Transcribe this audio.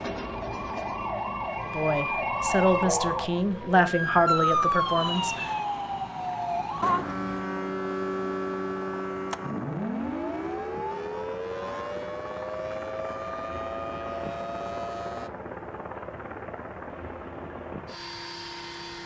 Boy, said old Mr. King, laughing heartily at the performance.